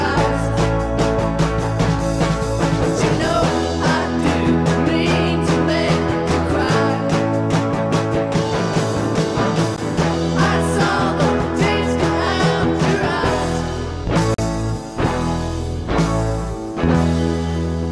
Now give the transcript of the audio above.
(no speech)